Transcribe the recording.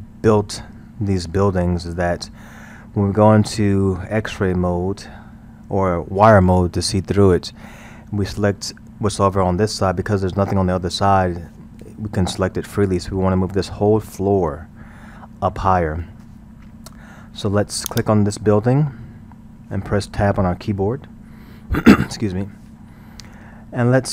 built these buildings is that when we go into X-ray mode or wire mode to see through it, we select what's over on this side. Because there's nothing on the other side, we can select it freely. So we want to move this whole floor up higher. So let's click on this building and press tab on our keyboard. Excuse me. And let's